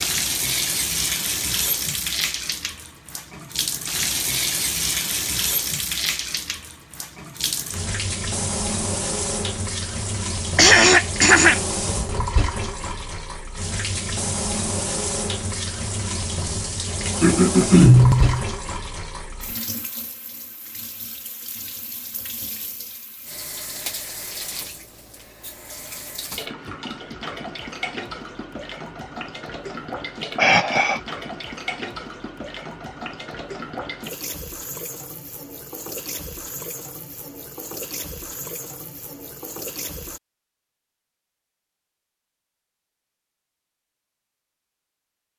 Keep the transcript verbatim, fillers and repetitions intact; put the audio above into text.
(no speech)